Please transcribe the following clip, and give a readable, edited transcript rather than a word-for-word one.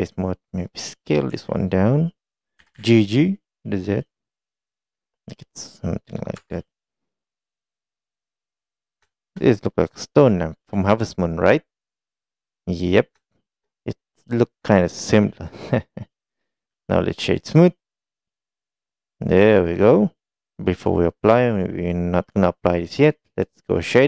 face mode, maybe scale this one down. GG the Z, like it's something like that. This looks like stone now from Harvest Moon, right? Yep, it looks kind of similar. Now let's shade smooth. There we go. Before we apply, we're not gonna apply this yet. Let's go shade.